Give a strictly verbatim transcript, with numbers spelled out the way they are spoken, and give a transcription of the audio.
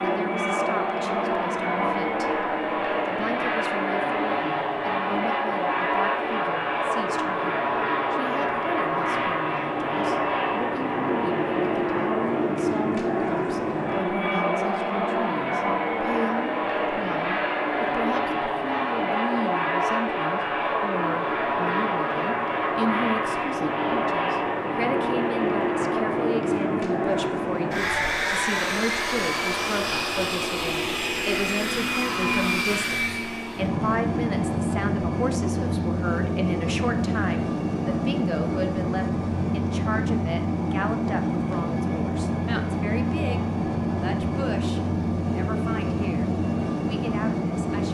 and there was a stop and she was placed on her feet. The blanket was removed from her head, and a moment later a dark figure seized her hair. She had heard this female actress looking from the window at the towering and solemn clumps over ancestral trees, pale, proud, with perhaps a peculiar gleam of resentment, or malignity, in her exquisite features. Greta came in last, carefully examining the bush before he did so, to see that no twig was broken or disarranged. It was answered faintly from the distance. In five minutes, the sound of a horse's hoofs were heard, and in a short time, the Fingo who had been left in charge of it galloped up with Ronald's horse. Now, it's very big, much bush. Never find here. When we get out of this, I shall